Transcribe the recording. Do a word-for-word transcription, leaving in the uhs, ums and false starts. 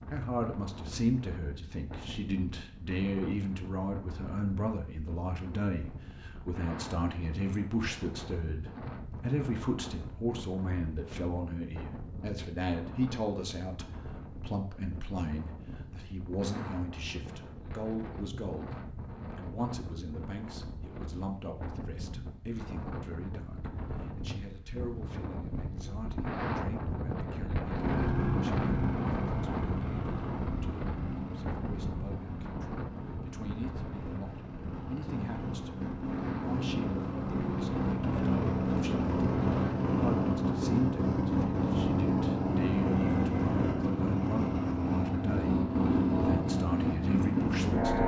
How hard it must have seemed to her to think she didn't dare even to ride with her own brother in the light of day, without starting at every bush that stirred, at every footstep, horse or man, that fell on her ear. As for Dad, he told us out, plump and plain, that he wasn't going to shift. Gold was gold, and once it was in the banks, it was lumped up with the rest. Everything looked very dark, and she had a terrible feeling of anxiety and dread about the Carolina. She to the miles of the West Logan country. Between it and the lot, anything happens to me, my share of what there is, I give to her if she would. I must have seemed to her to think she didn't dare even to ride with her own brother in the light of day, without starting at every bush that stood.